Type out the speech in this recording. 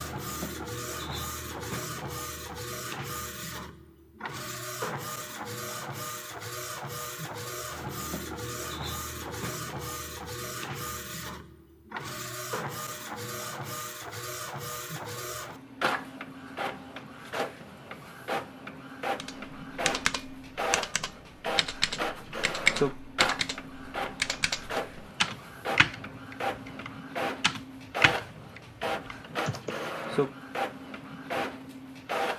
(no speech)